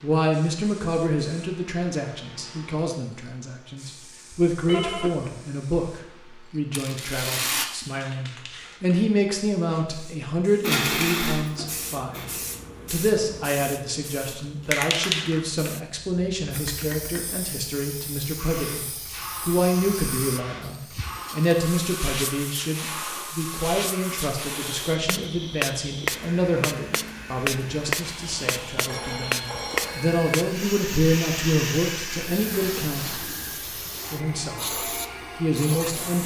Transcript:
Why Mr. Micawber has entered the transactions, he calls them transactions, with great form in a book, rejoined Traddles, smiling, and he makes the amount 103 pounds 5. To this I added the suggestion that I should give some explanation of his character and history to Mr. Puggaby, who I knew could be relied on, and that to Mr. Puggaby should be quietly entrusted the discretion of advancing another 100, probably the justice to say, Traddles began, that although he would appear not to have worked to any good account for himself, he is a most